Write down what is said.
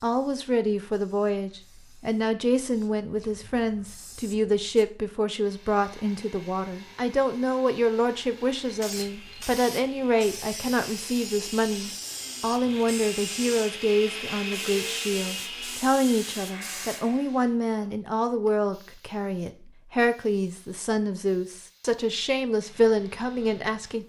All was ready for the voyage, and now Jason went with his friends to view the ship before she was brought into the water. "I don't know what your lordship wishes of me, but at any rate I cannot receive this money." All in wonder the heroes gazed on the great shield, telling each other that only one man in all the world could carry it, Heracles, the son of Zeus. Such a shameless villain coming and asking